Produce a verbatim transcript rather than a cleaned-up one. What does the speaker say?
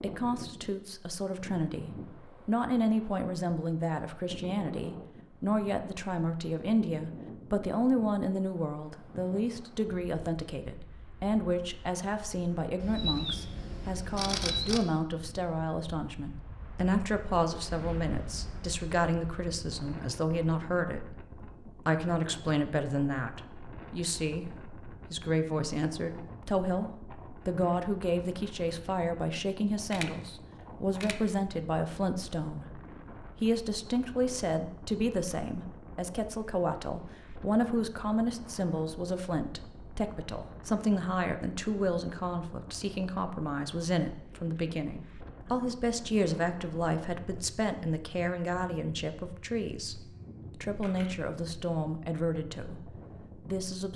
It constitutes a sort of trinity, not in any point resembling that of Christianity, nor yet the Trimurti of India, but the only one in the New World, the least degree authenticated, and which, as half seen by ignorant monks, has caused its due amount of sterile astonishment. And after a pause of several minutes, disregarding the criticism as though he had not heard it, "I cannot explain it better than that. You see," his grave voice answered, "Towhil, the god who gave the Quiches fire by shaking his sandals, was represented by a flint stone. He is distinctly said to be the same as Quetzalcoatl, one of whose commonest symbols was a flint, Tecpatl. Something higher than two wills in conflict seeking compromise was in it from the beginning. All his best years of active life had been spent in the care and guardianship of trees. Triple nature of the storm adverted to. This is